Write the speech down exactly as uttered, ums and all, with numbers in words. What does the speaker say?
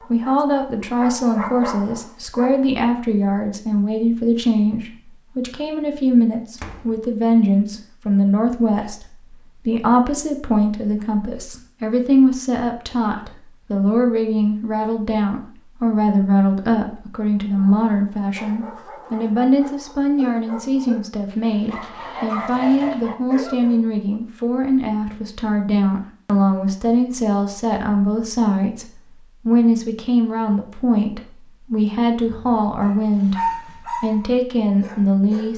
We hauled up the trysail and courses, squared the after yards, and waited for the change, which came in a few minutes, with a vengeance, from the north west, the opposite point of the compass. Everything was set up taut, the lower rigging rattled down, or rather rattled up, according to the modern fashion, an abundance of spun yarn and seizing stuff made, and finally the whole standing rigging, fore and aft, was tarred down, along with studding sails set on both sides, when, as we came round the point, we had to haul our wind, and take in the lee